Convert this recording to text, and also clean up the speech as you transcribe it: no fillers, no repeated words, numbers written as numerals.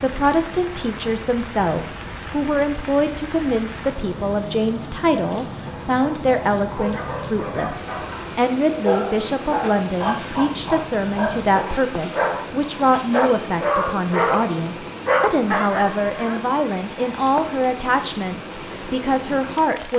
the Protestant teachers themselves, who were employed to convince the people of Jane's title, found their eloquence fruitless, and Ridley, Bishop of London, preached a sermon to that purpose, which wrought no effect upon his audience. Helen, however, and violent in all her attachments, because her heart was